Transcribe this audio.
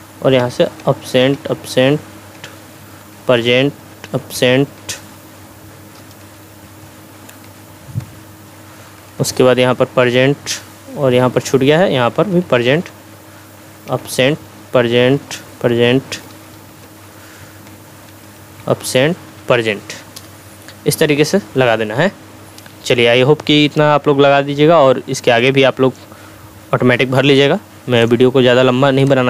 और यहाँ से अब्सेंट अब्सेंट प्रेजेंट अब्सेंट, उसके बाद यहाँ पर प्रेजेंट और यहाँ पर छूट गया है, यहाँ पर भी present absent present present absent present, इस तरीके से लगा देना है। चलिए आई होप कि इतना आप लोग लगा दीजिएगा और इसके आगे भी आप लोग ऑटोमेटिक भर लीजिएगा। मैं वीडियो को ज़्यादा लंबा नहीं बनाना